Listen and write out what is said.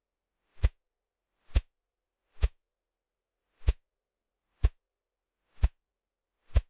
(no speech)